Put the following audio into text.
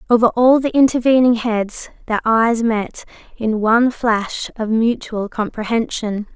Over all the intervening heads, their eyes met in one flash of mutual comprehension.